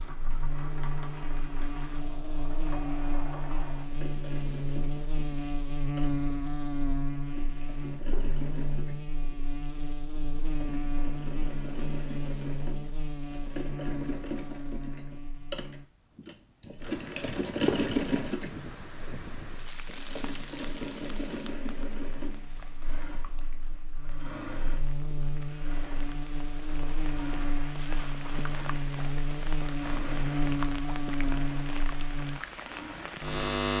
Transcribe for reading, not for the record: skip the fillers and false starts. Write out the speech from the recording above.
(no speech)